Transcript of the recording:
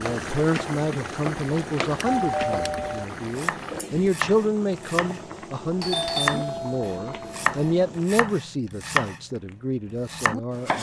Parents might have come to Naples 100 times, my dear, and your children may come 100 times more, and yet never see the sights that have greeted us on our